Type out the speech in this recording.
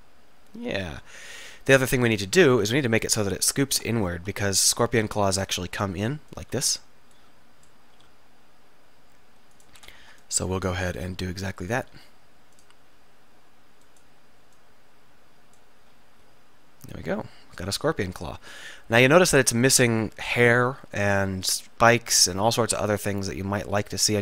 Yeah. The other thing we need to do is we need to make it so that it scoops inward, because scorpion claws actually come in like this. So we'll go ahead and do exactly that. There we go. We've got a scorpion claw. Now you notice that it's missing hair and spikes and all sorts of other things that you might like to see